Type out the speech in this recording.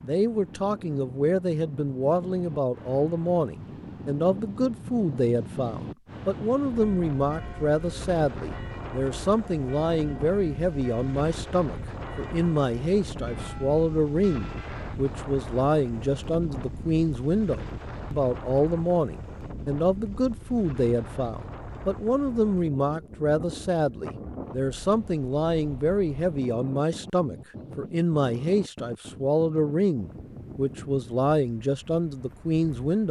They were talking of where they had been waddling about all the morning, and of the good food they had found. But one of them remarked rather sadly, "There's something lying very heavy on my stomach, for in my haste I've swallowed a ring, which was lying just under the Queen's window about all the morning, and of the good food they had found." But one of them remarked rather sadly, "There's something lying very heavy on my stomach, for in my haste I've swallowed a ring, which was lying just under the Queen's window